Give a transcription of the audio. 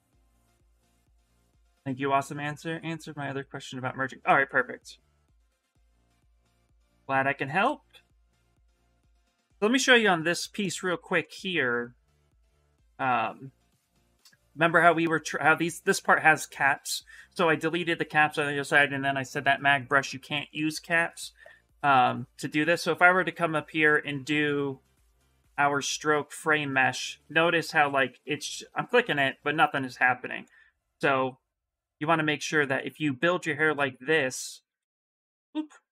Thank you, awesome answer. Answered my other question about merging. All right, perfect. Glad I can help. Let me show you on this piece real quick here. Remember how we were this part has caps, so I deleted the caps on the other side, and then I said that mag brush you can't use caps to do this. So if I were to come up here and do our stroke frame mesh, notice how like I'm clicking it, but nothing is happening. So you want to make sure that if you build your hair like this,